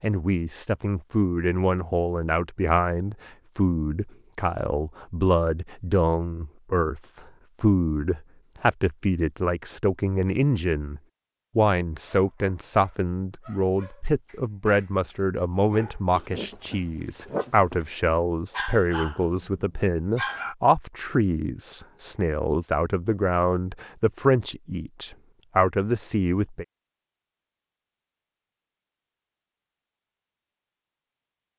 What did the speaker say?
and we stuffing food in one hole and out behind. Food, Kyle, blood, dung, earth, food. Have to feed it like stoking an engine. Wine soaked and softened, rolled pith of bread mustard, a moment mawkish cheese. Out of shells, periwinkles with a pin. Off trees, snails out of the ground, the French eat. Out of the sea with